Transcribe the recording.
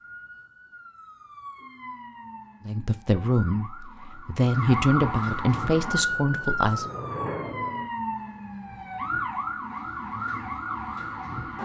length of the room. Then he turned about and faced the scornful eyes